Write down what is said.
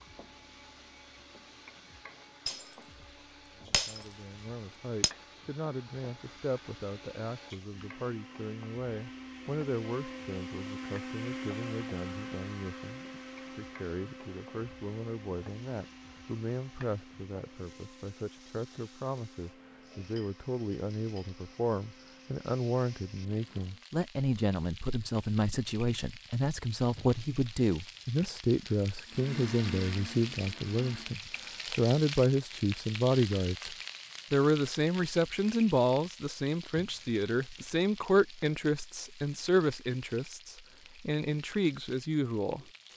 Despite of their enormous height, could not advance a step without the axes of the party clearing the way. One of their worst sins was the custom of giving their guns as ammunition to carry to the first woman or boy they met, whom they impressed for that purpose by such threats or promises as they were totally unable to perform, and unwarranted in making. Let any gentleman put himself in my situation, and ask himself what he would do. In this state dress, King Cazembe received Dr. Livingstone, surrounded by his chiefs and bodyguards. There were the same receptions and balls, the same French theatre, the same court interests and service interests, and intrigues as usual.